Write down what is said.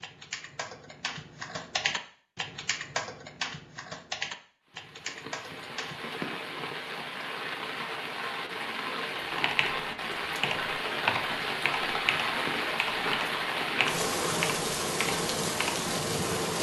(no speech)